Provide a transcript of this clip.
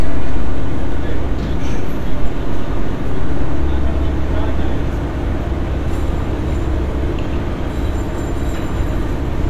(no speech)